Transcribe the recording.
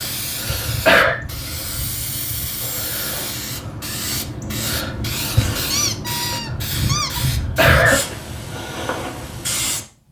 (no speech)